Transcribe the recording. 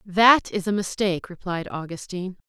"That is a mistake," replied Augustine.